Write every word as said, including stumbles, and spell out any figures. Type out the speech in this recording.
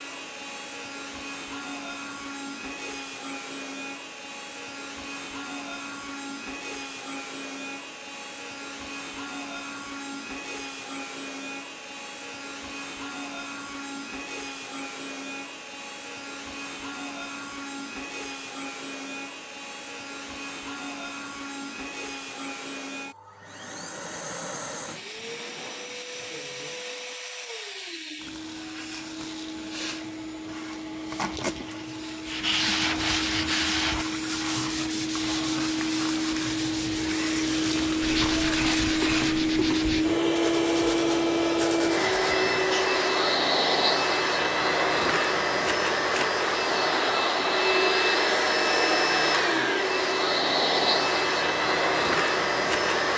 (no speech)